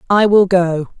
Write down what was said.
I will go.